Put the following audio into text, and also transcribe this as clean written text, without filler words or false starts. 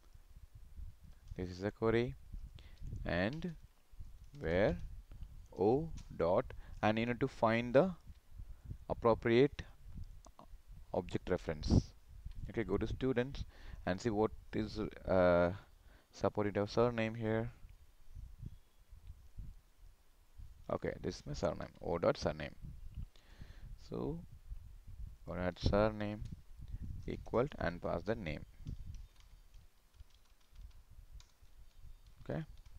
This is a query, and where O dot, and you need to find the appropriate object reference. Okay, go to students and see what is supported our surname here. Okay, this is my surname, O dot surname. So gonna add surname equal and pass the name. Okay,